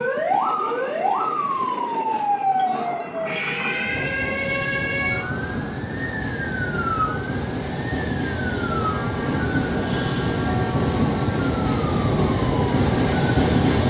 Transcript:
(no speech)